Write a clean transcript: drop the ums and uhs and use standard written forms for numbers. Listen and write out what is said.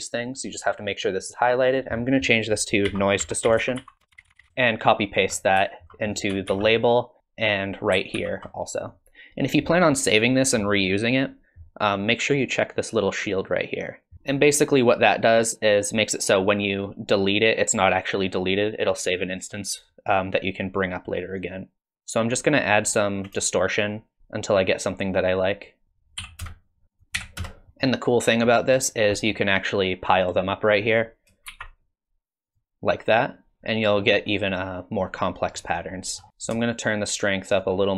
things. You just have to make sure this is highlighted. I'm going to change this to noise distortion and copy paste that into the label and right here also. And if you plan on saving this and reusing it, make sure you check this little shield right here. And basically what that does is makes it so when you delete it, it's not actually deleted. It'll save an instance that you can bring up later again. So I'm just going to add some distortion until I get something that I like. And the cool thing about this is you can actually pile them up right here like that, and you'll get even more complex patterns. So I'm going to turn the strength up a little